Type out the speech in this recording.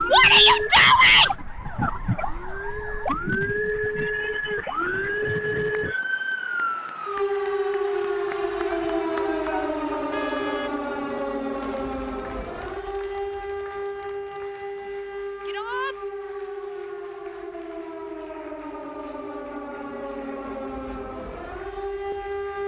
What are you doing? Get off!